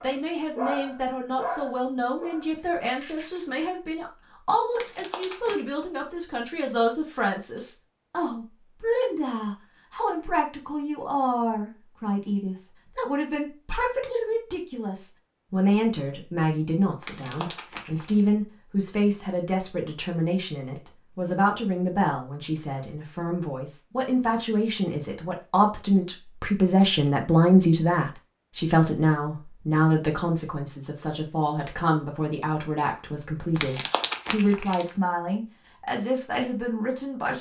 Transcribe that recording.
They may have names that are not so well known, and yet their ancestors may have been almost as useful in building up this country as those of Francis." "Oh, Brenda, how unpractical you are!" cried Edith. "That would have been perfectly ridiculous." When they entered, Maggie did not sit down, and Stephen, whose face had a desperate determination in it, was about to ring the bell when she said in a firm voice: "What infatuation is it, what obstinate prepossession that blinds you to that?" She felt it now that the consequences of such a fall had come before the outward act was completed. He replied, smiling, "As if they had been written by